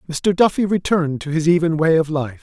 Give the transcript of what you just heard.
Mr. Duffy returned to his even way of life.